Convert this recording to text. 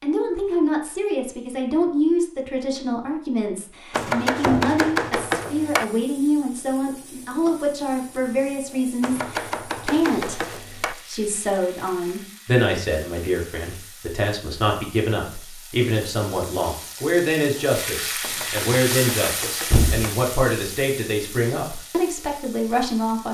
And don't think I'm not serious because I don't use the traditional arguments, making money, a sphere awaiting you, and so on, all of which are, for various reasons, can't. She sewed on. Then I said, my dear friend, the task must not be given up, even if somewhat long. Where then is justice? And where is injustice? And in what part of the state did they spring up? Unexpectedly rushing off on